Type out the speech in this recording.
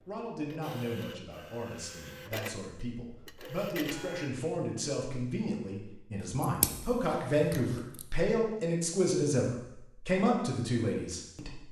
Ronald did not know much about artists and that sort of people, but the expression formed itself conveniently in his mind. Pocock Vancouver, pale and exquisite as ever, came up to the two ladies.